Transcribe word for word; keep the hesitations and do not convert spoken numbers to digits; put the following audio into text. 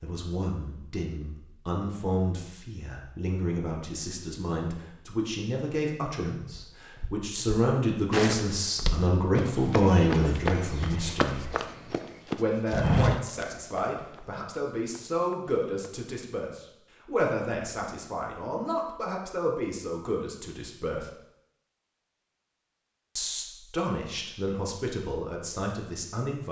There was one dim, unformed fear lingering about his sister's mind, to which she never gave utterance, which surrounded the graceless and ungrateful boy with a dreadful mystery. When they're quite satisfied, perhaps they'll be so good as to disperse. Whether they're satisfied or not, perhaps they'll be so good as to disperse. Astonished than hospitable at sight of this uninvited